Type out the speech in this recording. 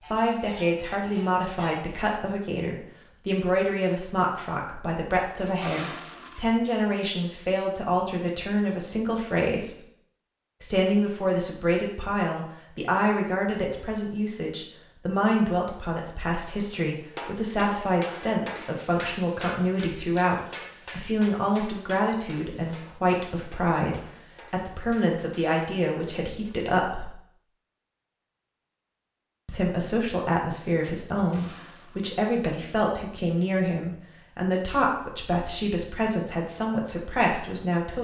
5 decades hardly modified the cut of a gaiter, the embroidery of a smock frock by the breadth of a hair. 10 generations failed to alter the turn of a single phrase. Standing before this abraded pile, the eye regarded its present usage, the mind dwelt upon its past history with a satisfied sense of functional continuity throughout, a feeling almost of gratitude and quite of pride at the permanence of the idea which had heaped it up. With him a social atmosphere of his own, which everybody felt who came near him, and the talk which Bathsheba's presence had somewhat suppressed was now